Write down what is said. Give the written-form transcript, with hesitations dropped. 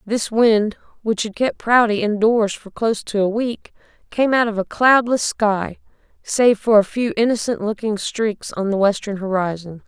This wind, which had kept Prouty indoors for close to a week, came out of a cloudless sky, save for a few innocent-looking streaks on the western horizon.